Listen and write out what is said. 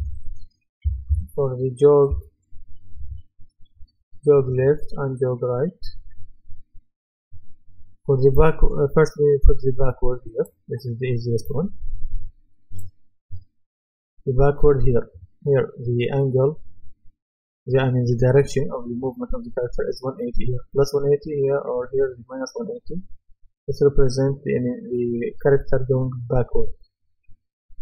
for the jog left and jog right. For the back, first we put the backward here. This is the easiest one. The backward here the angle, the direction of the movement of the character is 180 here, plus 180 here, or here is minus 180. This represents the character going backward.